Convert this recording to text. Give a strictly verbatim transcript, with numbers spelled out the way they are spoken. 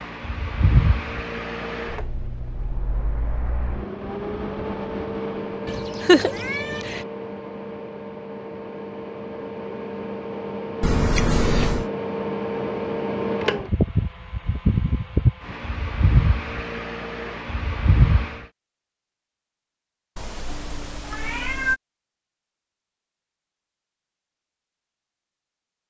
(no speech)